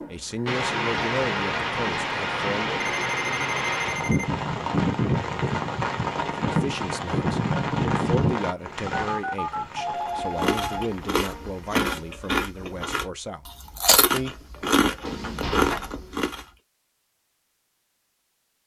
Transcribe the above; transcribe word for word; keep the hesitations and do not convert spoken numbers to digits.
A sinuous irregularity of the coast had formed. The fishing snakes would afford the yacht a temporary anchorage, so long as the wind did not blow violently from either west or south. See?